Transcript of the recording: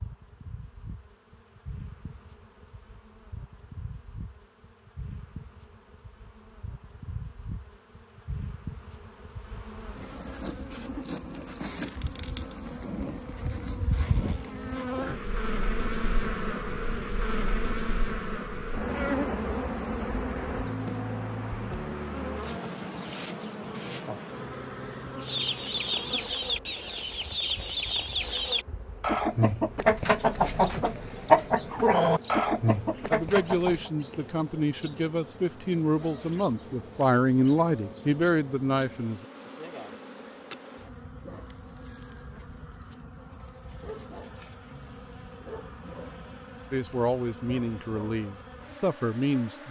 By the regulations, the company should give us 15 rubles a month with firing and lighting. He buried the knife in his... These were always meaning to relieve. Suffer means